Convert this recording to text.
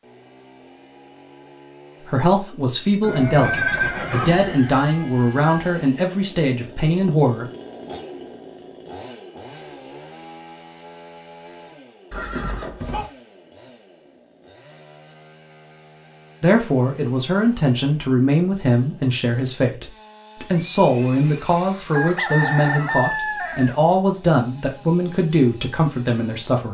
Her health was feeble and delicate. The dead and dying were around her in every stage of pain and horror. Therefore, it was her intention to remain with him and share his fate. And soul were in the cause for which those men had fought, and all was done that woman could do to comfort them in their suffering.